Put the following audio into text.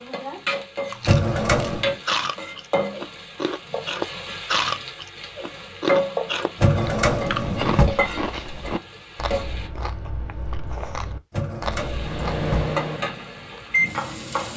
(no speech)